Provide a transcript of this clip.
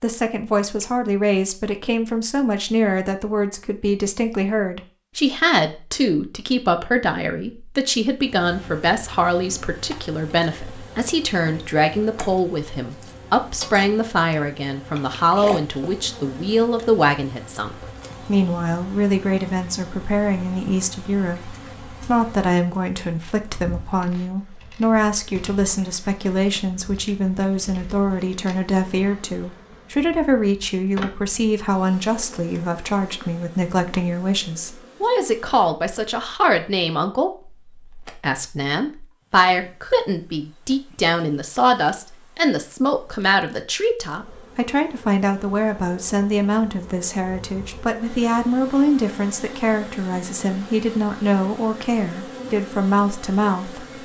The second voice was hardly raised, but it came from so much nearer that the words could be distinctly heard. She had, too, to keep up her diary that she had begun for Bess Harley's particular benefit. As he turned, dragging the pole with him, up sprang the fire again from the hollow into which the wheel of the wagon had sunk. Meanwhile, really great events are preparing in the east of Europe. Not that I am going to inflict them upon you, nor ask you to listen to speculations which even those in authority turn a deaf ear to. Should it ever reach you, you will perceive how unjustly you have charged me with neglecting your wishes. Why is it called by such a horrid name, Uncle? Asked Nan. Fire couldn't be deep down in the sawdust and the smoke come out of the treetop. I tried to find out the whereabouts and the amount of this heritage, but with the admirable indifference that characterizes him, he did not know or care, did from mouth to mouth.